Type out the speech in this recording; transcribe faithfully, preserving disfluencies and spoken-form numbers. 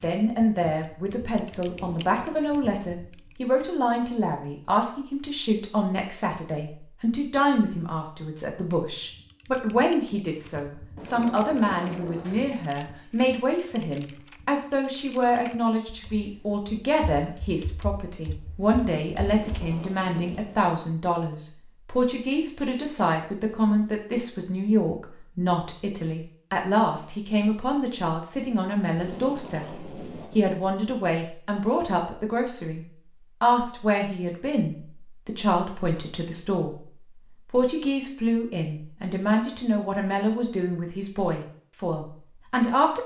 Then and there, with a pencil, on the back of an old letter, he wrote a line to Larry asking him to shoot on next Saturday, and to dine with him afterwards at the Bush. But when he did so, some other man who was near her made way for him, as though she were acknowledged to be altogether his property. One day a letter came demanding a thousand dollars. Portoghese put it aside with the comment that this was New York, not Italy. At last he came upon the child sitting on Ermela's doorstep. He had wandered away and brought up at the grocery. Asked where he had been, the child pointed to the store. Portoghese flew in and demanded to know what Ermela was doing with his boy, Foyle, and after